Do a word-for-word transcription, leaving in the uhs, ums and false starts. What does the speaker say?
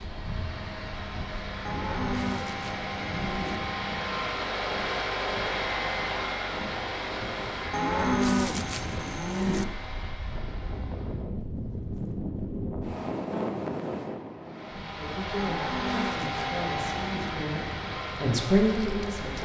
Every day, I can experience spring here and spring breeze, which